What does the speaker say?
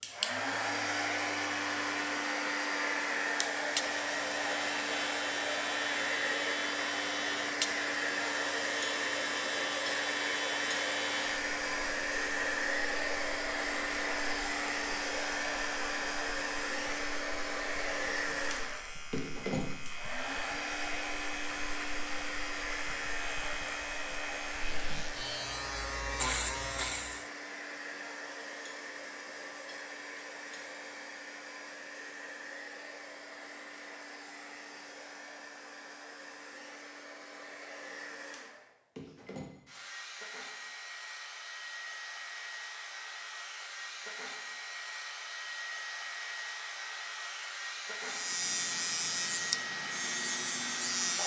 (no speech)